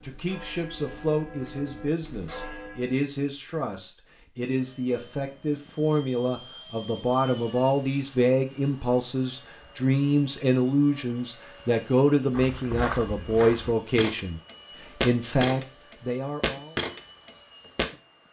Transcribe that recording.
To keep ships afloat is his business. It is his trust. It is the effective formula of the bottom of all these vague impulses, dreams, and illusions that go to the making up of a boy's vocation. In fact, they are all